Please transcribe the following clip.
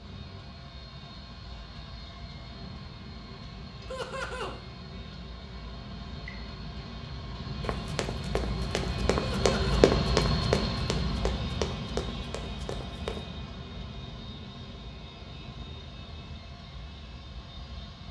(no speech)